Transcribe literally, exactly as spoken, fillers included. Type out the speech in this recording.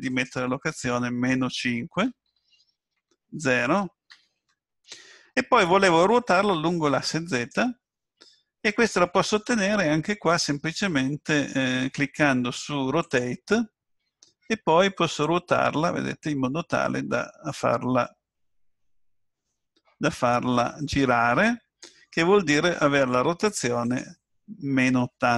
di mettere la locazione meno cinque, zero, e poi volevo ruotarlo lungo l'asse Z, e questo lo posso ottenere anche qua semplicemente eh, cliccando su Rotate, e poi posso ruotarla, vedete, in modo tale da farla, da farla girare, che vuol dire avere la rotazione meno ottanta.